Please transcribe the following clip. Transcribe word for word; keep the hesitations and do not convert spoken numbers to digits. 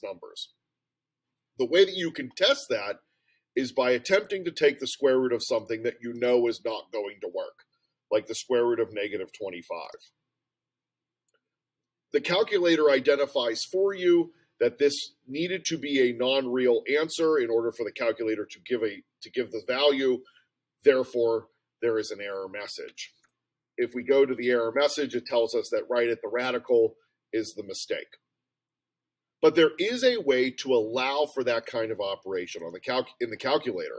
numbers. The way that you can test that is by attempting to take the square root of something that you know is not going to work, like the square root of negative twenty-five. The calculator identifies for you that this needed to be a non-real answer in order for the calculator to give a to give the value. Therefore, there is an error message. If we go to the error message, it tells us that right at the radical is the mistake. But there is a way to allow for that kind of operation on the calc in the calculator.